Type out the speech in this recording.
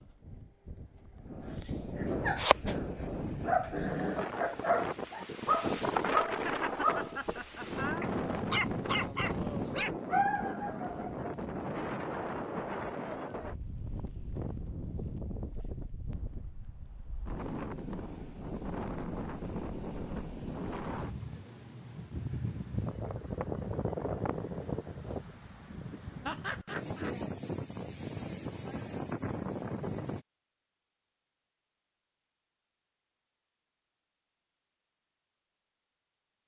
(no speech)